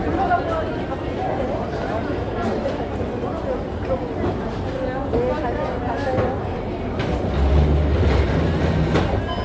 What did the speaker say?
(no speech)